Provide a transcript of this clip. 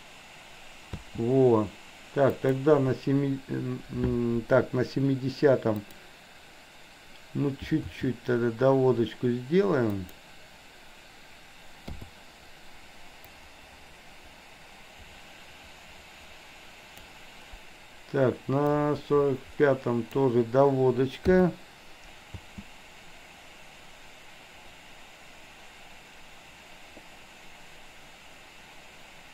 Вот. Так, тогда на 70-м, ну, чуть-чуть тогда доводочку сделаем. Так, на 45-м тоже доводочка.